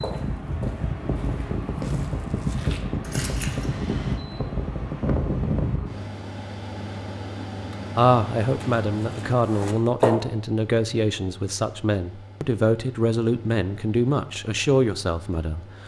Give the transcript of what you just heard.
Ah, I hope, madam, that the Cardinal will not enter into negotiations with such men. Devoted, resolute men can do much. Assure yourself, madam,